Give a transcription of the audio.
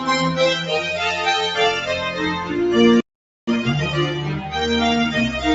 (no speech)